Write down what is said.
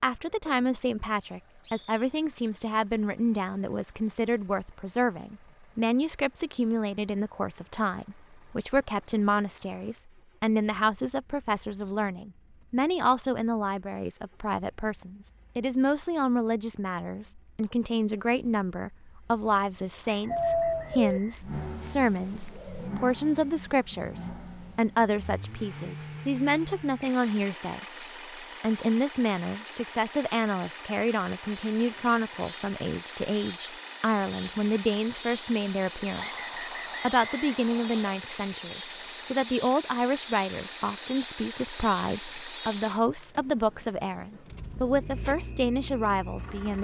After the time of St. Patrick, as everything seems to have been written down that was considered worth preserving, manuscripts accumulated in the course of time, which were kept in monasteries and in the houses of professors of learning, many also in the libraries of private persons. It is mostly on religious matters and contains a great number of lives of saints, hymns, sermons, portions of the scriptures, and other such pieces. These men took nothing on hearsay, and in this manner successive annalists carried on a continued chronicle from age to age. Ireland, when the Danes first made their appearance, about the beginning of the 9th century, so that the old Irish writers often speak with pride of the hosts of the books of Erin. But with the first Danish arrivals began